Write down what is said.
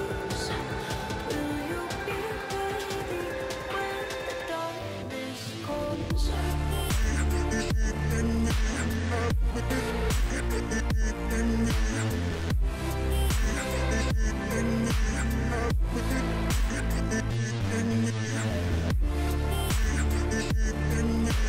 (no speech)